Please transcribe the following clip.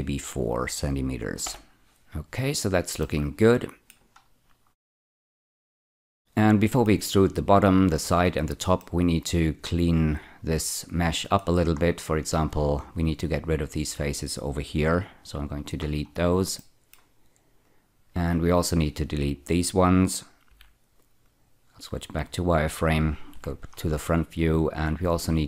maybe 4 centimeters. Okay, so that's looking good. And before we extrude the bottom, the side and the top, we need to clean this mesh up a little bit. For example, we need to get rid of these faces over here. So I'm going to delete those. And we also need to delete these ones. I'll switch back to wireframe, go to the front view, and we also need